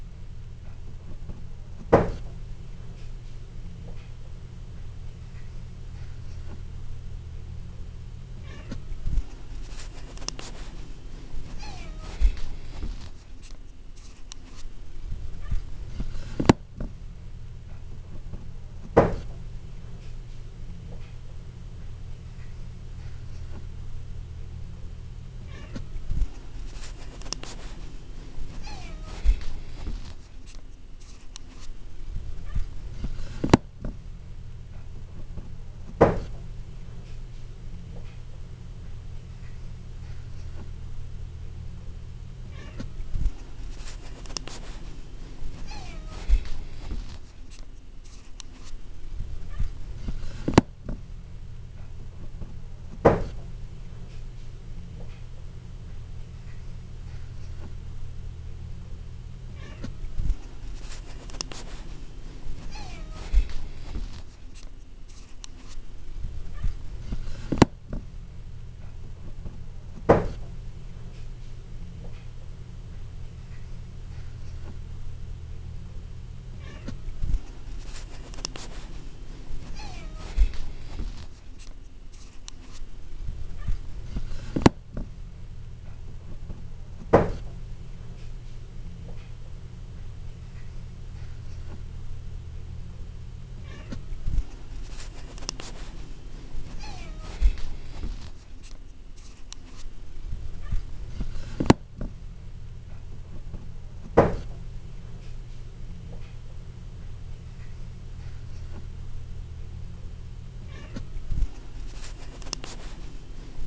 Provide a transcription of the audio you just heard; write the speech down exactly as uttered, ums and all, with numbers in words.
(no speech)